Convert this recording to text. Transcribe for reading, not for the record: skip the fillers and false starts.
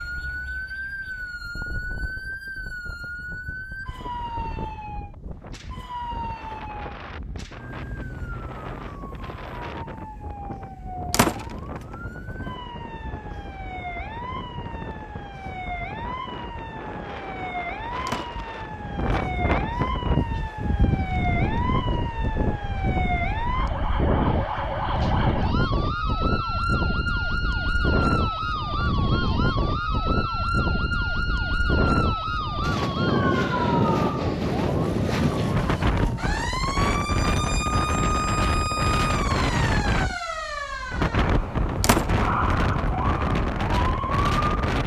(no speech)